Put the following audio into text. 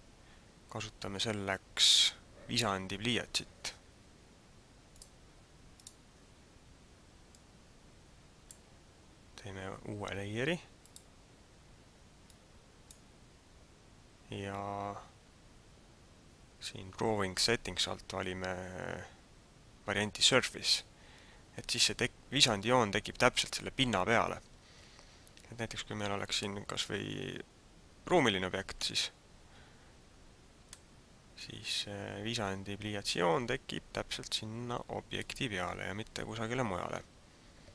Kasutame selleks visandi pliiatsit. Teeme uue layeri. Ja siin Drawing Settings alt valime varianti Surface. Et siis see visandi joon tekib täpselt selle pinna peale. Et näiteks kui meil oleks siin kas või ruumiline objekt, siis visandi pliiatsi joon tekib täpselt sinna objekti peale ja mitte kusagile mujale.